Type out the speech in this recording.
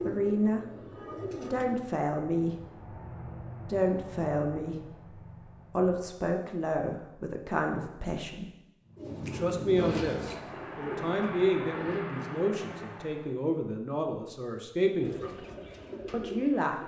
Marina, don't fail me, don't fail me. Olive spoke low, with a kind of passion. Trust me on this. For the time being, get rid of these notions of taking over the Nautilus or escaping from it. What you like,